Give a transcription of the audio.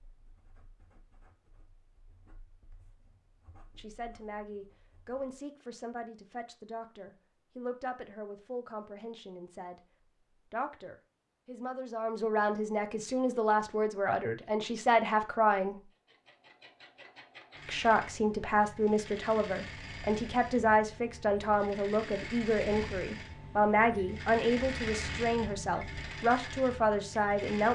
She said to Maggie, "Go and seek for somebody to fetch the doctor." He looked up at her with full comprehension and said, "Doctor?" His mother's arms were round his neck as soon as the last words were uttered, and she said, half crying. Shock seemed to pass through Mr. Tulliver, and he kept his eyes fixed on Tom with a look of eager inquiry, while Maggie, unable to restrain herself, rushed to her father's side and knelt